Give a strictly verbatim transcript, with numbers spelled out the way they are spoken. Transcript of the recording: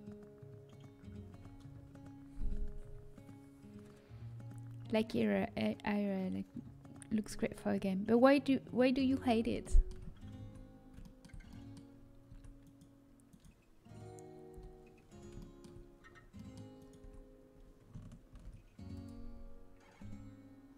Like Ira, Ira like, looks great for a game, but why do why do you hate it?